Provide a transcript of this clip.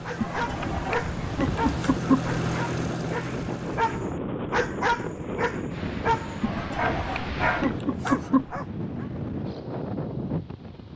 (no speech)